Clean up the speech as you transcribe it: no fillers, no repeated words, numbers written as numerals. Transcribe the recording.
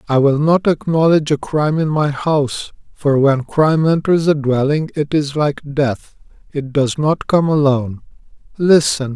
I will not acknowledge a crime in my house, for when crime enters a dwelling, it is like death. It does not come alone. Listen,